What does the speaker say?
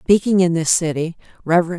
Speaking in this city, Rev.